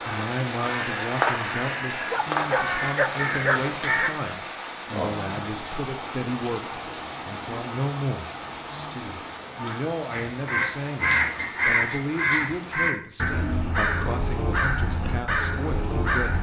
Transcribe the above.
9 miles of walking doubtless seemed to Thomas Lincoln a waste of time, and the lad was put at steady work, and saw no more. Still, you know I am never sanguine, but I believe we will carry the state. Our crossing the hunter's path spoiled his day.